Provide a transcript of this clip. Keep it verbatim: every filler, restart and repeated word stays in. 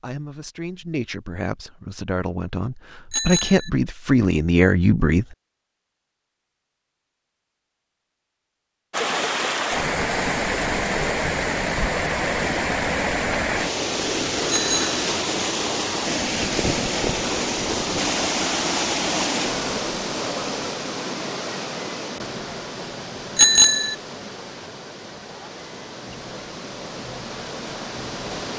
"I am of a strange nature, perhaps," Rosadartle went on, "but I can't breathe freely in the air you breathe."